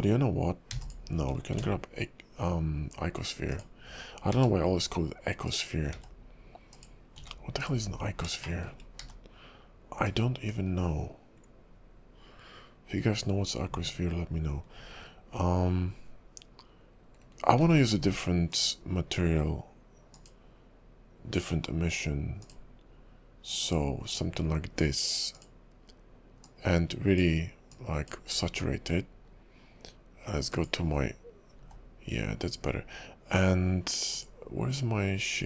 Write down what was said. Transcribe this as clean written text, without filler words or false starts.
But you know what? No, we can grab icosphere. I don't know why I always call it ecosphere. What the hell is an icosphere? I don't even know. If you guys know what's icosphere, let me know. I want to use a different material, different emission, so something like this, and really like saturate it. Let's go to my, yeah, that's better. And where's my sheet?